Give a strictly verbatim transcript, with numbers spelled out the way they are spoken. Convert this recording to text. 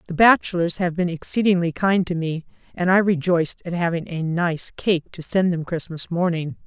The bachelors have been exceedingly kind to me, and I rejoiced at having a nice cake to send them Christmas morning.